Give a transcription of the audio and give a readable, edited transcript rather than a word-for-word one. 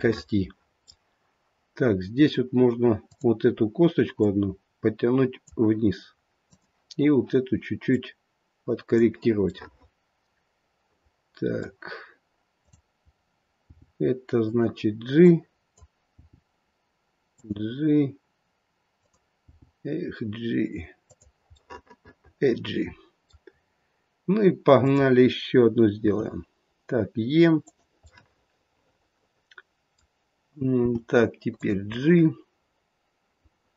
кости. Так, здесь вот можно вот эту косточку одну подтянуть вниз. И вот эту чуть-чуть подкорректировать. Так. Это значит G. G. Ну и погнали, еще одну сделаем. Так, E. Так, теперь G.